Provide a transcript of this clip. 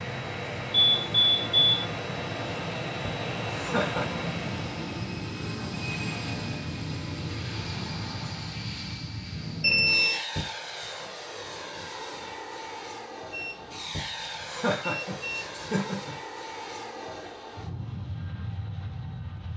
(no speech)